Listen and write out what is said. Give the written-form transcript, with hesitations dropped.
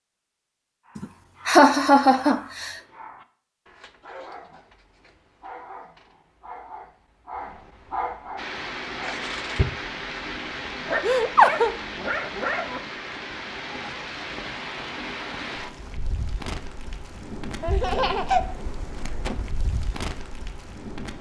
Ha ha ha ha.